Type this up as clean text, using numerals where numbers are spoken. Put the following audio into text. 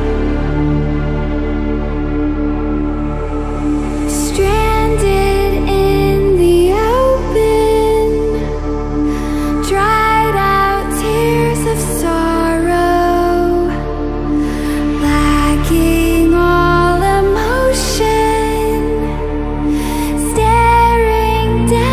(no speech)